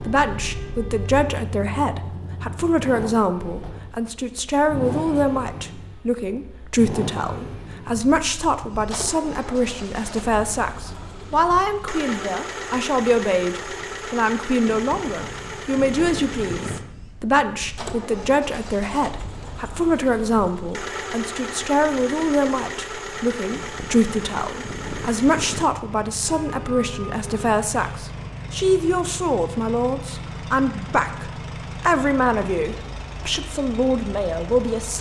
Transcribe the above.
The bench, with the judge at their head, had followed her example, and stood staring with all their might, looking, truth to tell, as much startled by the sudden apparition as the fair sex. While I am queen here, I shall be obeyed. When I am queen no longer, you may do as you please. The bench, with the judge at their head, had followed her example, and stood staring with all their might, looking, truth to tell, as much startled by the sudden apparition as the fair sex. Sheathe your swords, my lords, and back, every man of you. Bishop the Lord Mayor will be a